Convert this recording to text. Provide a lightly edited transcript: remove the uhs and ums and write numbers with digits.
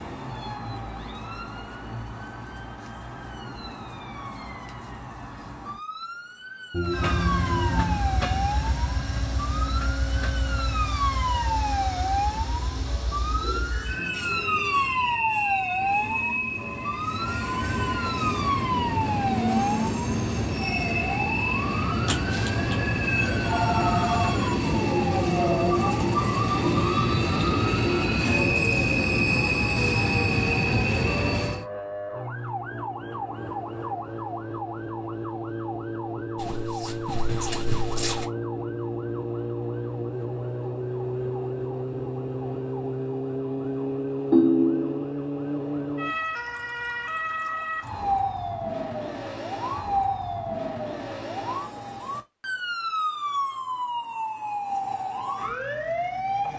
(no speech)